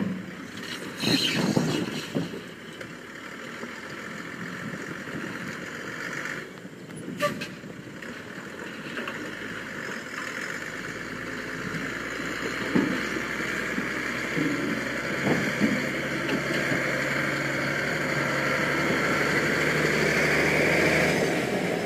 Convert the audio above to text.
(no speech)